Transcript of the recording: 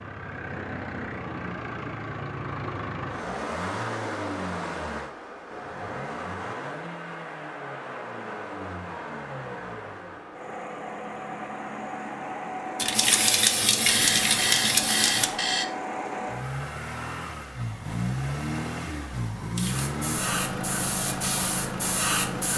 (no speech)